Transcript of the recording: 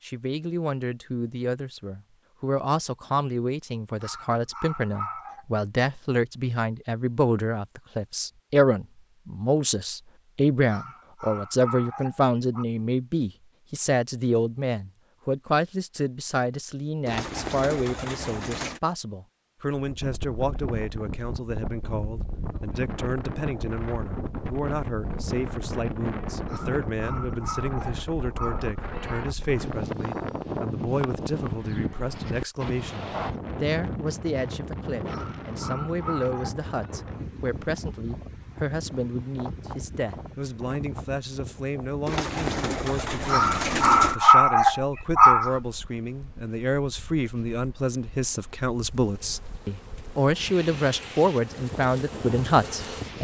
She vaguely wondered who the others were, who were also calmly waiting for the Scarlet Pimpernel, while death lurked behind every boulder of the cliffs. "Aaron, Moses, Abraham, or whatever your confounded name may be," he said to the old man, who had quietly stood beside his lean nag as far away from the soldiers as possible. Colonel Winchester walked away to a council that had been called, and Dick turned to Pennington and Warner, who were not hurt, save for slight wounds. The third man, who had been sitting with his shoulder toward Dick, turned his face presently, and the boy with difficulty repressed an exclamation. There was the edge of the cliff, and some way below was the hut, where presently her husband would meet his death. Those blinding flashes of flame no longer came from the forest before him. The shot and shell quit their horrible screaming, and the air was free from the unpleasant hiss of countless bullets. Or she would have rushed forward and found that wooden hut,